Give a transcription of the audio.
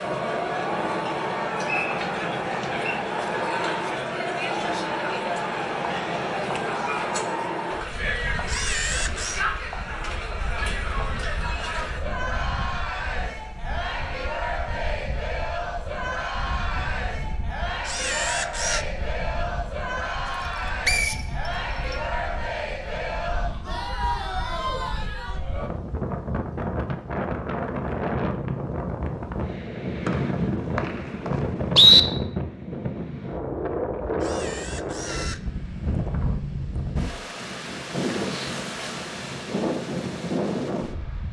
(no speech)